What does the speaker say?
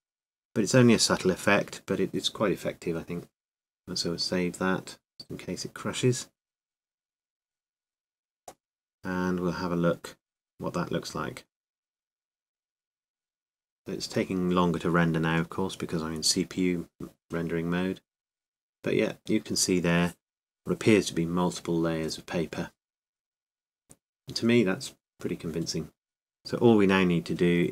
but it's only a subtle effect, but it's quite effective, I think. So I'll save that just in case it crashes, and we'll have a look what that looks like. It's taking longer to render now, of course, because I'm in CPU rendering mode. But yeah, you can see there what appears to be multiple layers of paper. And to me, that's pretty convincing. So all we now need to do